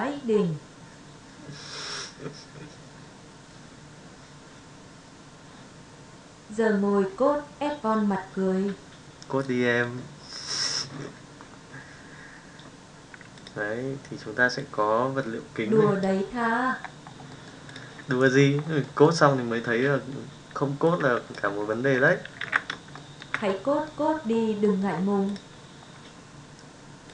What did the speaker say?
Aidin. Giờ ngồi cốt ép con mặt cười. Cốt đi em. Đấy, thì chúng ta sẽ có vật liệu kính. Đùa này. Đấy tha. Đùa gì? Cốt xong thì mới thấy là không cốt là cả một vấn đề đấy. Hãy cốt đi, đừng ngại ngùng.